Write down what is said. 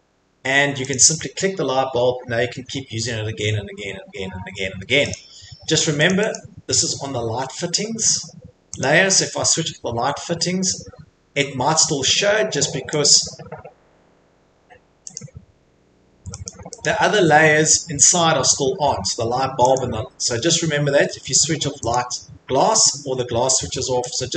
and you can simply click the light bulb. Now you can keep using it again and again and again and again and again. Just remember, this is on the light fittings layer, so if I switch to the light fittings, it might still show just because the other layers inside are still on, so the light bulb and so just remember that if you switch off light glass, or the glass switches off. So